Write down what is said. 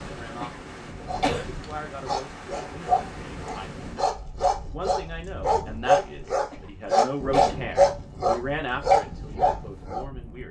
One thing I know, and that is that he had no roast ham. We ran after it until he was both warm and weary.